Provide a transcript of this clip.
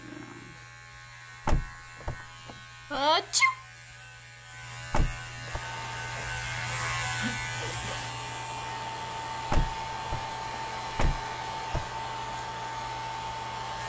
Achoo!